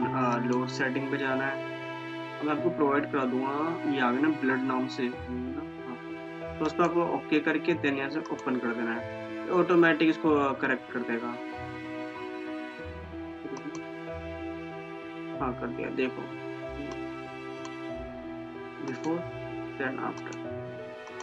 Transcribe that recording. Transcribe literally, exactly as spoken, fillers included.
Load setting पे जाना है। अब मैं आपको प्रोवाइड करा दूंगा, ये आ गया ना ब्लड नाम से, तो उसको आपको ओके करके देन यहाँ से ओपन कर देना है, ऑटोमेटिक इसको करेक्ट कर देगा। हाँ कर दिया, देखो बिफोर देन आफ्टर।